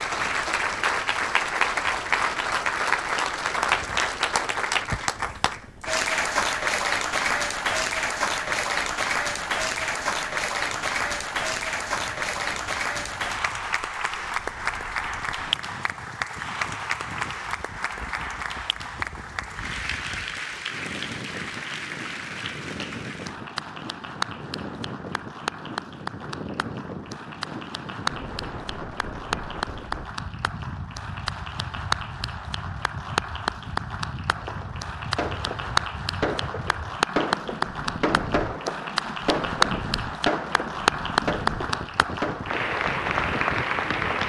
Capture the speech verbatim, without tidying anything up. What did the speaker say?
(no speech)